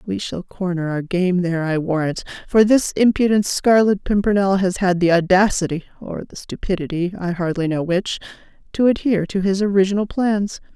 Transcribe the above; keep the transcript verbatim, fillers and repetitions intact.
We shall corner our game there, I warrant, for this impudent Scarlet Pimpernel has had the audacity, or the stupidity, I hardly know which, to adhere to his original plans.